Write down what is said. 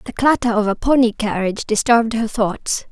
The clatter of a pony carriage disturbed her thoughts.